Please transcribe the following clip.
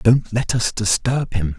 Don't let us disturb him.